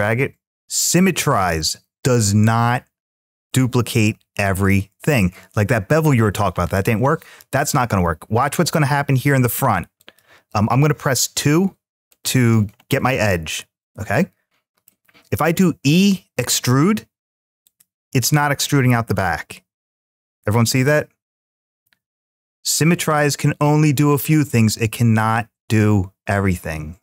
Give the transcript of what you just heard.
drag it. Symmetrize does not duplicate everything. Like that bevel you were talking about, that didn't work. That's not going to work. Watch what's going to happen here in the front. I'm going to press 2 to get my edge. Okay. If I do E extrude, it's not extruding out the back. Everyone see that? Symmetrize can only do a few things. It cannot do everything.